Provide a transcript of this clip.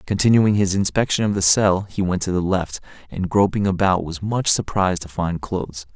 Continuing his inspection of the cell, he went to the left, and groping about was much surprised to find clothes.